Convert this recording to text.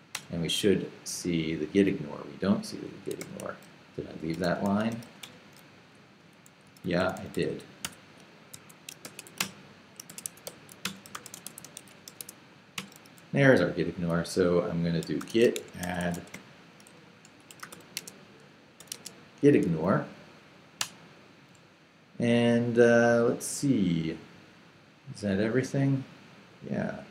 And we should see the git ignore. We don't see the git ignore. Did I leave that line? Yeah, I did. There's our git ignore. So I'm going to do git add git ignore. And let's see. Is that everything? Yeah.